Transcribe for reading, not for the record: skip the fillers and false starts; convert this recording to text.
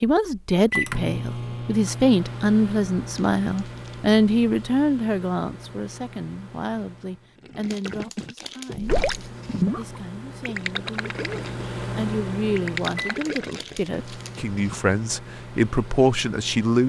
He was deadly pale, with his faint, unpleasant smile, and he returned her glance for a second wildly, and then dropped his eyes. This kind of thing would be good, and you really wanted the little critter. Making new friends in proportion as she loses